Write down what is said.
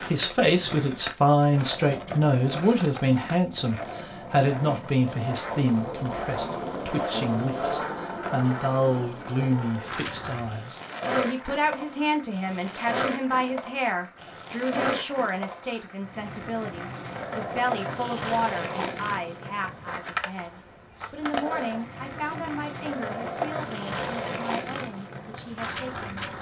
His face, with its fine straight nose, would have been handsome had it not been for his thin, compressed, twitching lips and dull, gloomy, fixed eyes. So he put out his hand to him, and catching him by his hair, drew him ashore in a state of insensibility, with belly full of water and eyes half out of his head. But in the morning I found on my finger the seal ring of my own, which he had taken.